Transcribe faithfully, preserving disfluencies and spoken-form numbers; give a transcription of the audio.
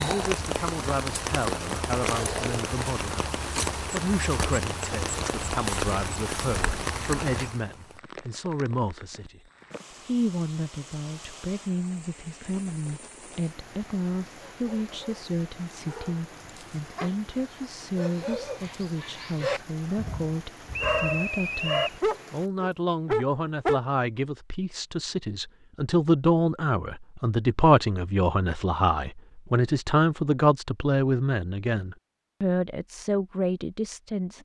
All this the camel drivers tell when the caravans come in with the model. But who shall credit tales that camel drivers have heard from aged men in so remote a city? He wandered about, begging with his family, and at last he reached a certain city and entered the service of a rich householder called Philadatha. All night long Yoharneth Lahai giveth peace to cities until the dawn hour and the departing of Yoharneth Lahai, when it is time for the gods to play with men again. Heard at so great a distance,